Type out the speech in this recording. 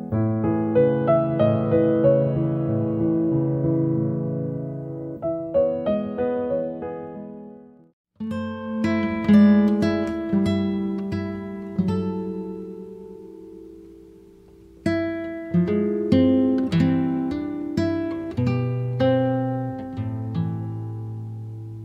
(no speech)